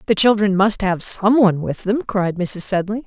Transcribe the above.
"The children must have someone with them," cried Mrs. Sedley.